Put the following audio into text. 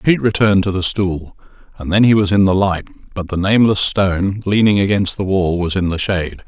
He'd returned to the stool, and then he was in the light, but the nameless stone, leaning against the wall, was in the shade.